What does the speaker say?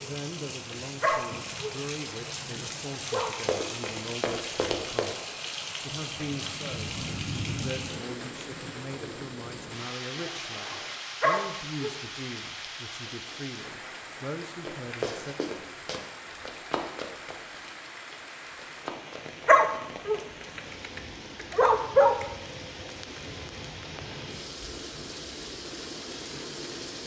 Then there was a long string of very rich things faulted together in the noble string heart. It has been so. Therefore you should have made up your mind to marry a rich man. Don't abuse the Jews, which you did freely. Those who heard and accepted